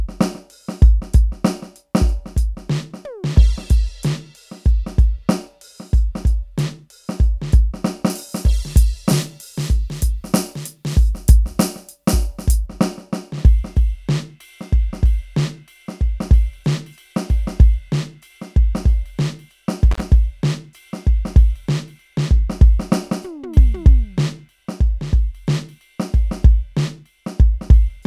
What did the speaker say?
(no speech)